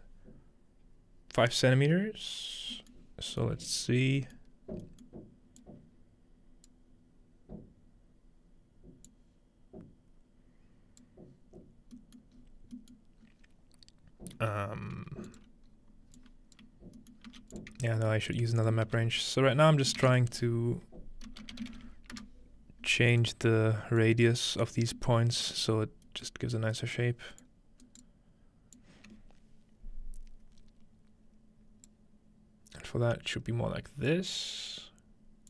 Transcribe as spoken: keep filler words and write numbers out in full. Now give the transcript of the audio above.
five centimeters. So let's see. Um, yeah, no, I should use another map range. So right now I'm just trying to change the radius of these points so it just gives a nicer shape. And for that it should be more like this.